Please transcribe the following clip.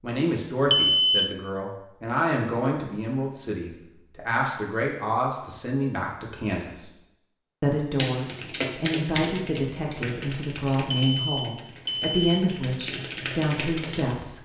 "My name is Dorothy," said the girl, "and I am going to the Emerald City to ask the Great Oz to send me back to Kansas." He shut the doors and invited the detective into the broad main hall, at the end of which, down 3 steps,